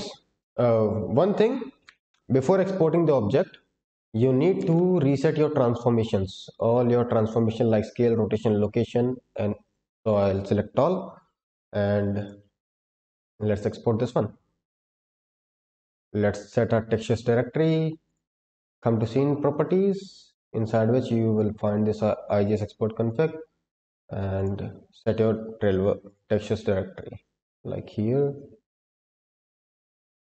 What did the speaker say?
one thing, before exporting the object, you need to reset your transformations, all your transformation like scale, rotation, location, and so I'll select all and let's export this one. Let's set our textures directory, come to scene properties, inside which you will find this IGS export config, and set your textures directory like here.